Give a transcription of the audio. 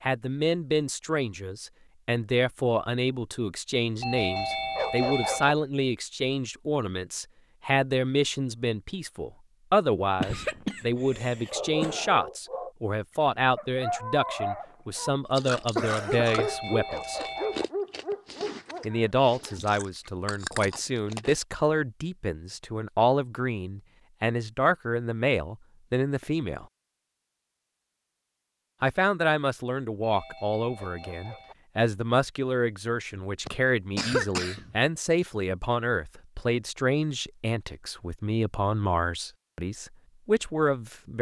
Had the men been strangers, and therefore unable to exchange names, they would have silently exchanged ornaments had their missions been peaceful. Otherwise, they would have exchanged shots or have fought out their introduction with some other of their various weapons. In the adult, as I was to learn quite soon, this color deepens to an olive green and is darker in the male than in the female. I found that I must learn to walk all over again, as the muscular exertion which carried me easily and safely upon Earth played strange antics with me upon Mars, which were of